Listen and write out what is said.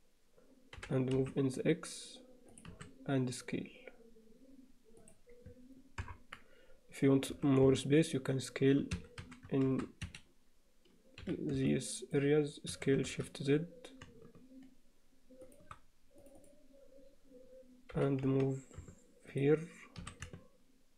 and move in the X and scale. If you want more space, you can scale in these areas, scale Shift Z and move here